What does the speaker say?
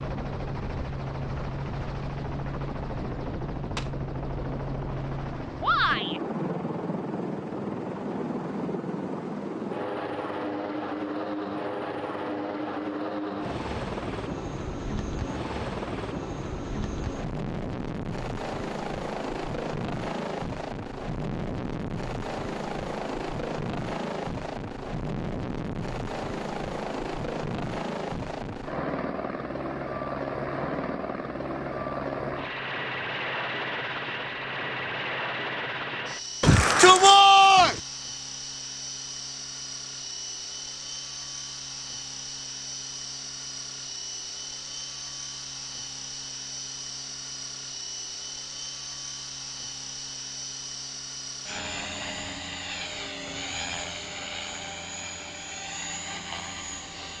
Why?